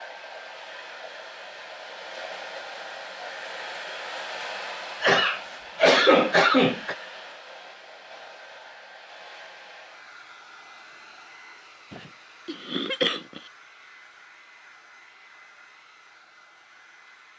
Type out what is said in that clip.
(no speech)